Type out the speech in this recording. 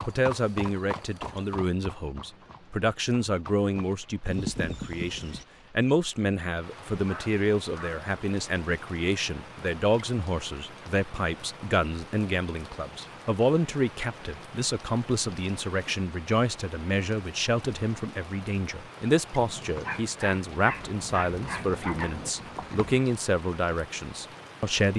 Hotels are being erected on the ruins of homes. Productions are growing more stupendous than creations, and most men have, for the materials of their happiness and recreation, their dogs and horses, their pipes, guns, and gambling clubs. A voluntary captive, this accomplice of the insurrection rejoiced at a measure which sheltered him from every danger. In this posture, he stands wrapped in silence for a few minutes, looking in several directions. I'll share